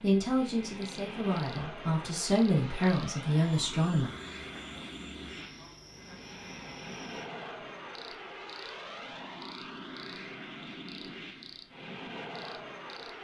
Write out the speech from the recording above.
The intelligence of the safe arrival after so many perils of the young astronomer.